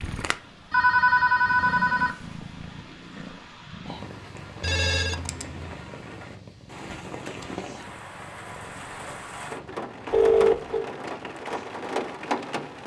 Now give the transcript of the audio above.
(no speech)